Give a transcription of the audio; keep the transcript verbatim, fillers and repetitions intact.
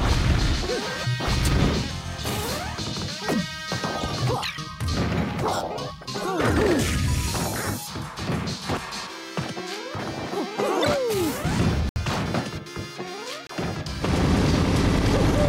(no speech)